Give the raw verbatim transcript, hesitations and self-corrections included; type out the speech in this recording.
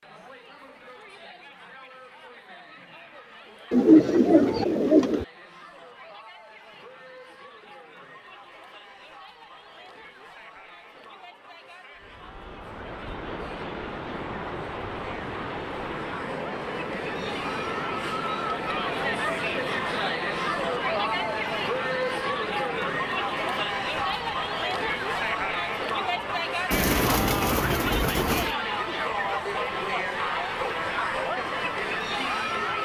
(no speech)